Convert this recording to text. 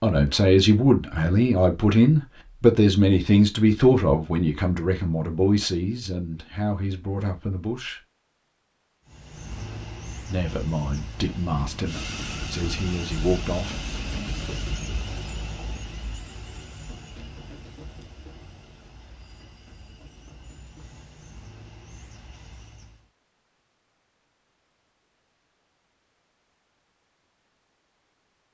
"I don't say as you would, Hayley," I put in, "but there's many things to be thought of when you come to reckon what a boy sees and how he's brought up in the bush." "Never mind Dick Marston," says he as he walked off.